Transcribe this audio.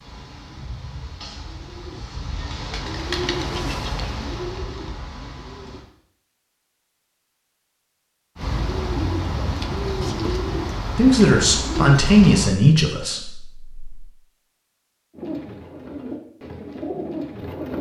Things that are spontaneous in each of us.